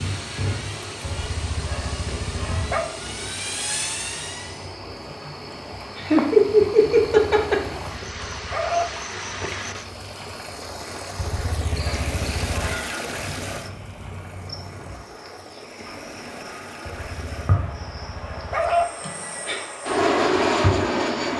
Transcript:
(no speech)